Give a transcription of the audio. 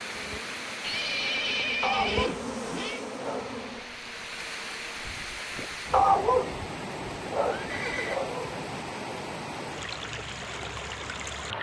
(no speech)